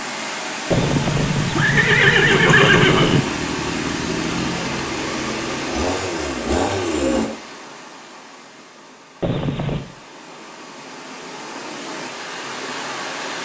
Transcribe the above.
(no speech)